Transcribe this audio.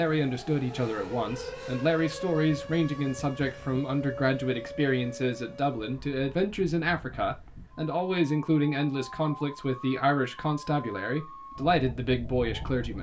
Larry understood each other at once, and Larry's stories, ranging in subject from undergraduate experiences at Dublin to adventures in Africa, and always including endless conflicts with the Irish constabulary, delighted the big boyish clergyman.